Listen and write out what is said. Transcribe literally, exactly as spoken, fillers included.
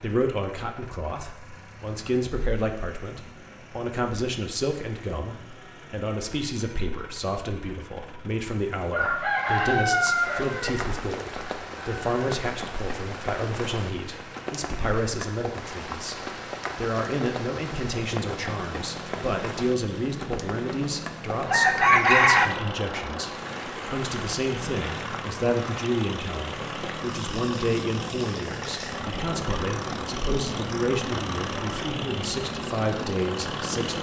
They wrote on cotton cloth, on skins prepared like parchment, on a composition of silk and gum, and on a species of paper, soft and beautiful, made from the aloe. Their dentists filled teeth with gold. Their farmers hatched poultry by artificial meat. This papyrus is a medical treatise. There are in it no incantations or charms, but it deals in reasonable remedies, draughts, unguents, and injections. It comes to the same thing as that of the Julian calendar, which is one day in four years, and consequently supposes the duration of the year to be three hundred sixty-five days, six